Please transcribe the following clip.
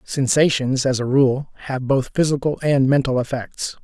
Sensations, as a rule, have both physical and mental effects.